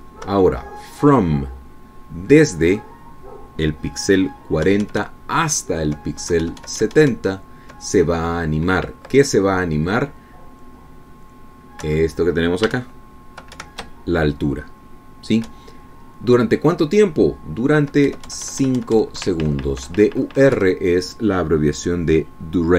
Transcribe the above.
Ahora, from, desde el píxel 40 hasta el píxel 70 se va a animar. ¿Qué se va a animar? Esto que tenemos acá, la altura, ¿sí? ¿Durante cuánto tiempo? Durante 5 segundos. DUR es la abreviación de duration.